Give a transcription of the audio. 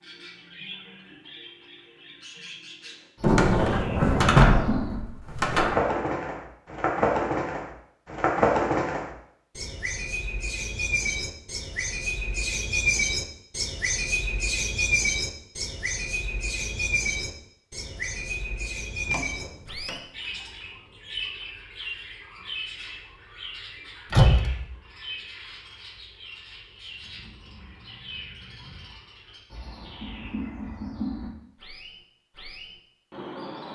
(no speech)